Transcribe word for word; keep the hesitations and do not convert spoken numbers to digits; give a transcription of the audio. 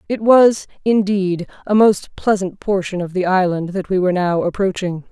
It was, indeed, a most pleasant portion of the island that we were now approaching.